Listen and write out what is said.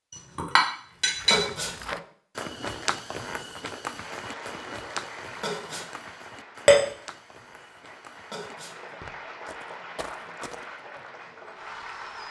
(no speech)